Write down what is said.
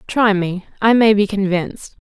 Try me. I may be convinced.